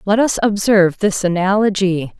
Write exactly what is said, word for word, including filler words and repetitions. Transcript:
Let us observe this analogy.